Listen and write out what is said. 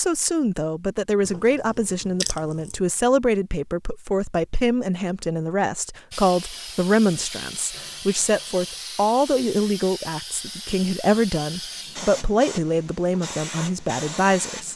so soon, though, but that there was a great opposition in the Parliament to a celebrated paper put forth by Pym and Hampden and the rest, called the Remonstrance, which set forth all the illegal acts that the king had ever done, but politely laid the blame of them on his bad advisers.